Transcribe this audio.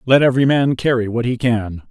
Let every man carry what he can.